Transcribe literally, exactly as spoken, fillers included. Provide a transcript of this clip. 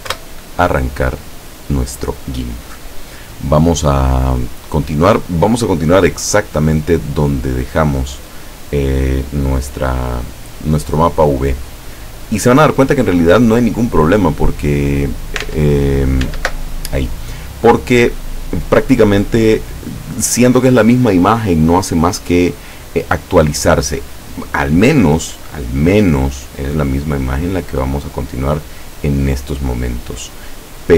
arrancar nuestro GIMP. Vamos a continuar, vamos a continuar exactamente donde dejamos eh, nuestra, nuestro mapa V. Y se van a dar cuenta que en realidad no hay ningún problema porque eh, ahí, porque prácticamente siendo que es la misma imagen no hace más que eh, actualizarse. Al menos, al menos es la misma imagen la que vamos a continuar en estos momentos.